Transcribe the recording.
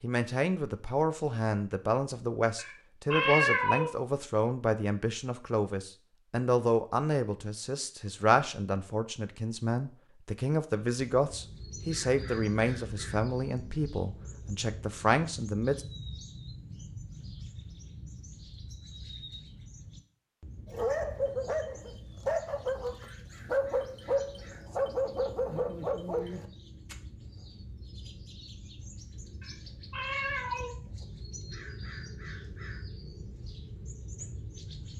He maintained with a powerful hand the balance of the West till it was at length overthrown by the ambition of Clovis, and although unable to assist his rash and unfortunate kinsman, the king of the Visigoths, he saved the remains of his family and people, and checked the Franks in the midst.